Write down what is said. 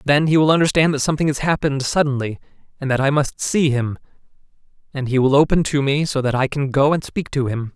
Then he will understand that something has happened suddenly, and that I must see him. And he will open to me so that I can go and speak to him.